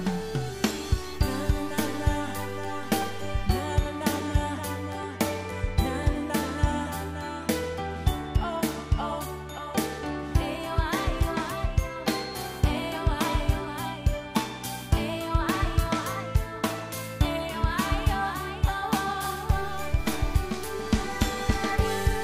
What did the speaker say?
(no speech)